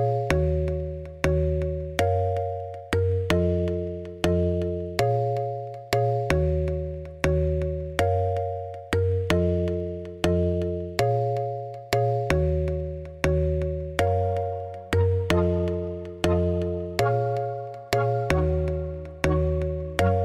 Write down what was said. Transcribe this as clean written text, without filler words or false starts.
(no speech)